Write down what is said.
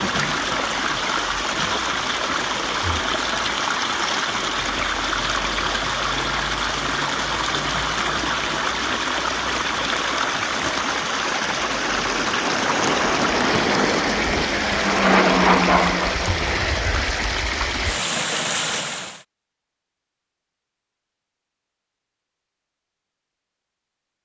(no speech)